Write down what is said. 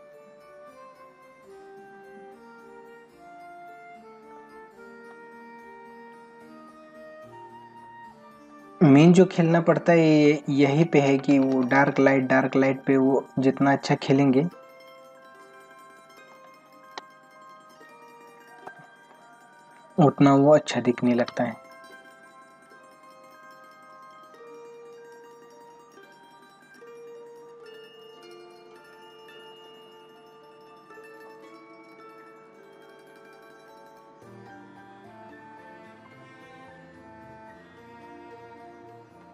Main जो खेलना पड़ता है यही पे है कि वो डार्क लाइट पे वो जितना अच्छा खेलेंगे। उतना वो अच्छा दिखने लगता है।